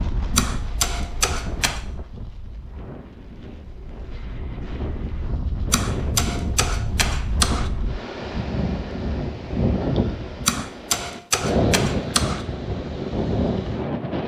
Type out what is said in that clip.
(no speech)